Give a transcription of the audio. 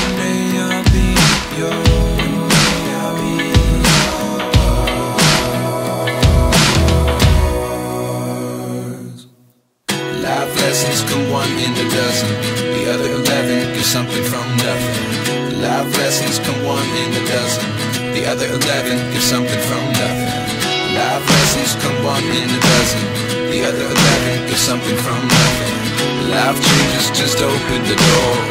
Someday I'll be yours. Life lessons come 1 in a dozen. The other 11 get something from nothing. Life lessons come 1 in a dozen. The other 11 get something from nothing. Life lessons come 1 in a dozen. The other 11 get something from nothing. Life changes just open the door.